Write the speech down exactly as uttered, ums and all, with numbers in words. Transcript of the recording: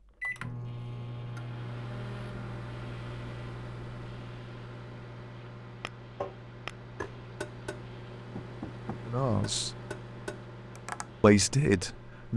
Nas. Always did.